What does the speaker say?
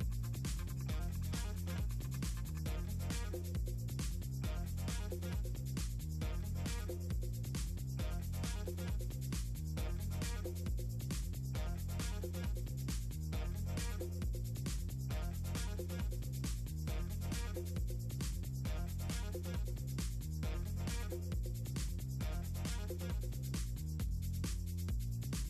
(no speech)